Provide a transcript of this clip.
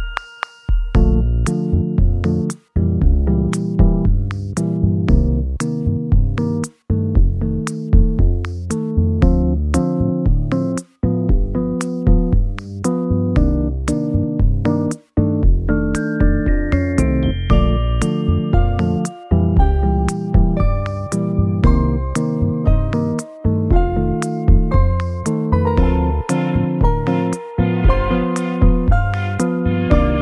(no speech)